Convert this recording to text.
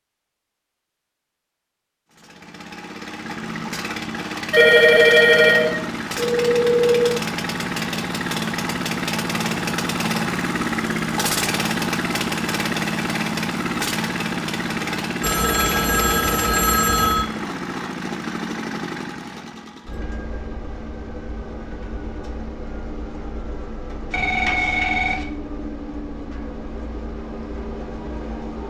(no speech)